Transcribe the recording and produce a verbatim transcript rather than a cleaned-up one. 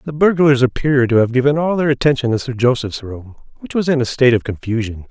The burglars appear to have given all their attention to Sir Joseph's room, which was in a state of confusion.